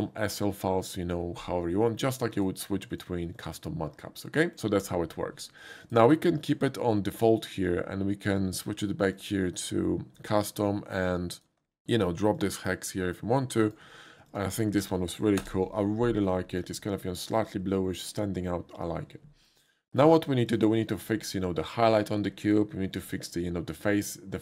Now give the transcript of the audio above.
SL files, you know, however you want, just like you would switch between custom mockups, okay? So that's how it works. Now we can keep it on default here, and we can switch it back here to custom and, you know, drop this hex here if you want to. I think this one was really cool. I really like it. It's kind of, you know, slightly bluish, standing out. I like it. Now what we need to do, we need to fix, you know, the highlight on the cube. We need to fix the, you know, the face